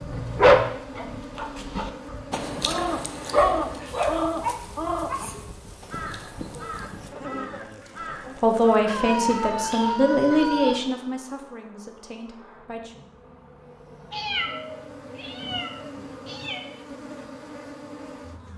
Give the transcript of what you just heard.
Although I fancied that some little alleviation of my suffering was obtained by